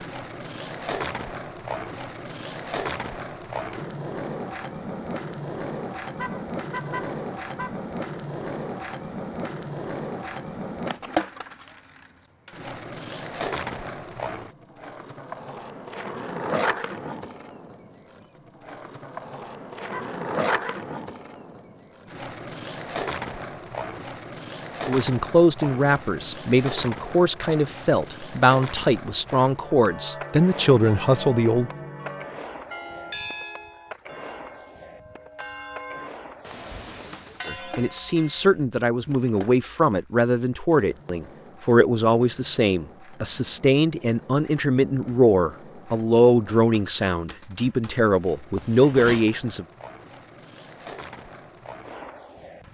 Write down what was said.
It was enclosed in wrappers made of some coarse kind of felt, bound tight with strong cords. Then the children hustled the old and it seemed certain that I was moving away from it rather than toward it, for it was always the same, a sustained and unintermittent roar, a low, droning sound, deep and terrible, with no variations of